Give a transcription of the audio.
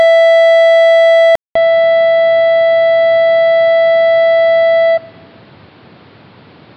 (no speech)